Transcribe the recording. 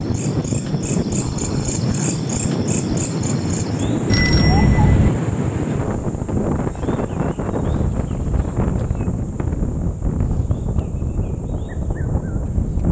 (no speech)